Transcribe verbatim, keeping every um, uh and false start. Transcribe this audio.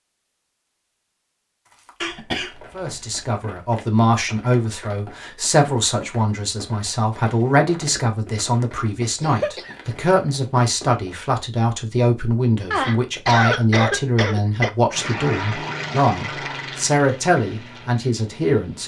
First discoverer of the Martian overthrow, several such wanderers as myself had already discovered this on the previous night. The curtains of my study fluttered out of the open window from which I and the artillerymen had watched the dawn lie. Tsereteli and his adherents